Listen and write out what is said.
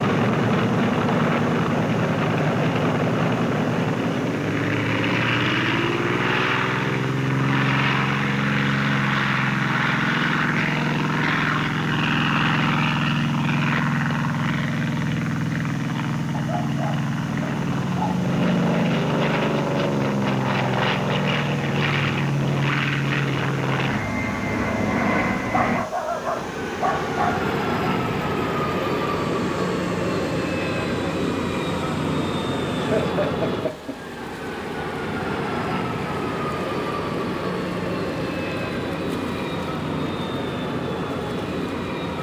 (no speech)